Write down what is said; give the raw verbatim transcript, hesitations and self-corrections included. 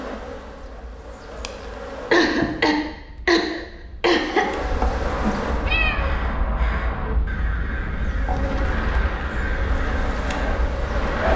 (no speech)